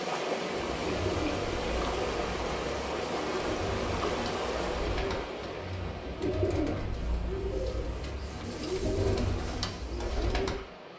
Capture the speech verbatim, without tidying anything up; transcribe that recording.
(no speech)